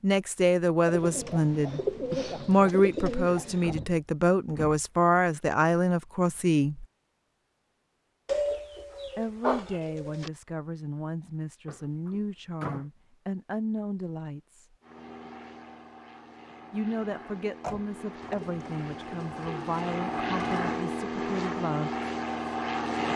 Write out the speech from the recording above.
Next day, the weather was splendid. Marguerite proposed to me to take the boat and go as far as the island of Croissy. Every day one discovers in one's mistress a new charm and unknown delights. You know that forgetfulness of everything which comes of a violent, confident, reciprocated love